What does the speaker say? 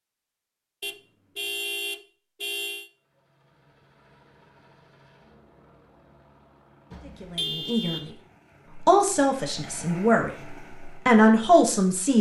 Articulating eagerly. All selfishness and worry, an unwholesome seed